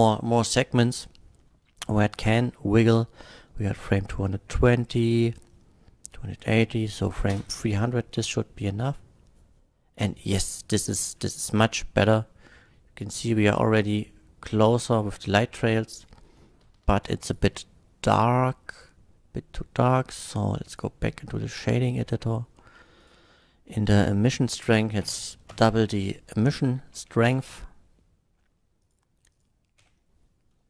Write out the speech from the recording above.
more segments where it can wiggle. We got frame 220, 280, so frame 300. This should be enough. And yes, this is much better. You can see we are already closer with the light trails, but it's a bit dark, a bit too dark. So let's go back into the shading editor. In the emission strength, let's double the emission strength.